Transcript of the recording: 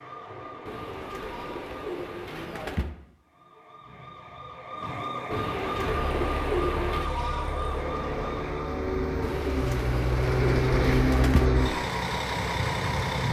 (no speech)